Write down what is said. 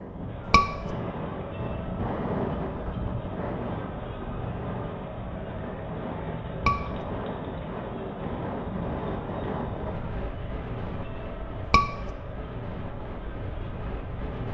(no speech)